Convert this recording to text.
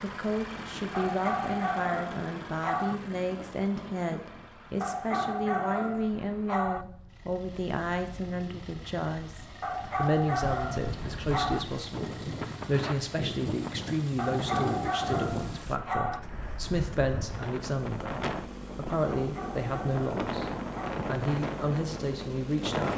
The coat should be rough and hard on body, legs, and head, especially wiry and long over the eyes and under the jaws. For mending Zaventem as closely as possible, noting especially the extremely low stool which stood upon this platform, Smith bent and examined them. Apparently they had no locks, and he unhesitatingly reached out